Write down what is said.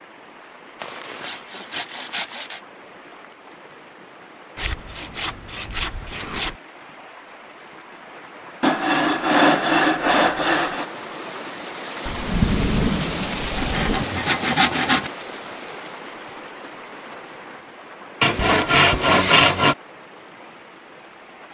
(no speech)